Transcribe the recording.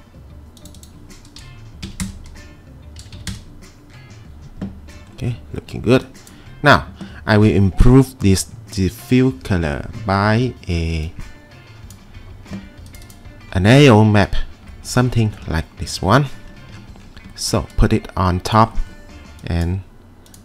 Okay, looking good. Now I will improve this diffuse color by an AO map, something like this one. So put it on top and